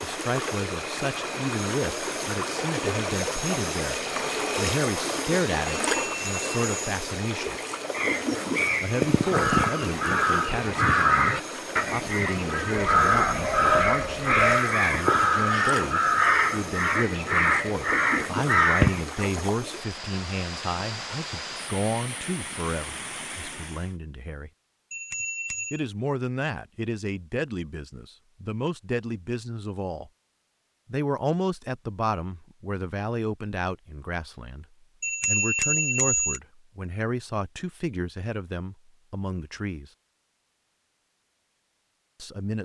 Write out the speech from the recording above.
The stripe was of such even width that it seemed to have been painted there, and Harry stared at it in a sort of fascination. A heavy force, evidently from Patterson's army, operating in the hills and mountains, was marching down the valley to join those who had been driven from the fort. If I were riding a bay horse 15 hands high, I could go on too forever, whispered Langdon to Harry. It is more than that. It is a deadly business, the most deadly business of all. They were almost at the bottom where the valley opened out in grassland, and were turning northward when Harry saw 2 figures ahead of them among the trees. A minute